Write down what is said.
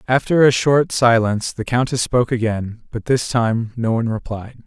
After a short silence, the Countess spoke again, but this time no one replied.